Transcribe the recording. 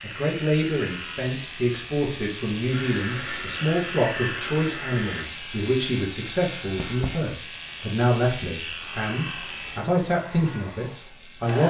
At great labour and expense, he exported from New Zealand a small flock of choice animals with which he was successful from the first, but now left me, and, as I sat thinking of it, I was